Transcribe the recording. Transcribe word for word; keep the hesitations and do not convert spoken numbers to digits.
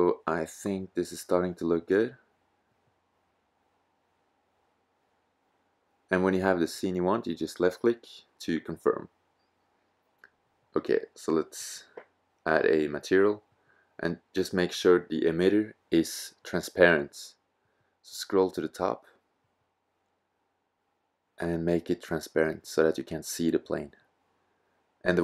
So I think this is starting to look good. And when you have the scene you want, you just left click to confirm. Okay, so let's add a material and just make sure the emitter is transparent. So scroll to the top and make it transparent so that you can see the plane.